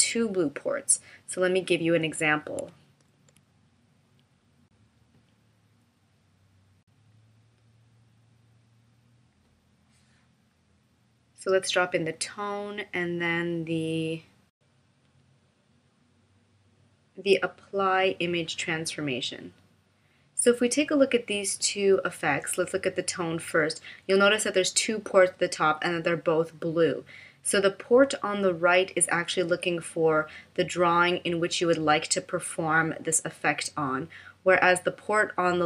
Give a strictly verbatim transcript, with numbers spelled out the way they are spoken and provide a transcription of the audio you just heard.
two blue ports. So let me give you an example. So let's drop in the tone and then the, the apply image transformation. So if we take a look at these two effects, let's look at the tone first. You'll notice that there's two ports at the top and that they're both blue. So the port on the right is actually looking for the drawing in which you would like to perform this effect on, whereas the port on the